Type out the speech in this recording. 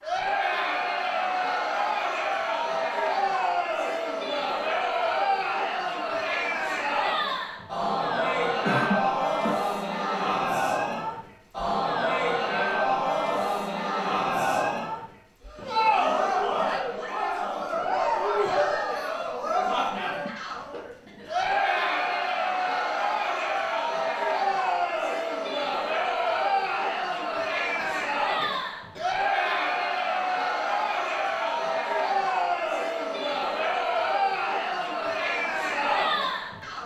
(no speech)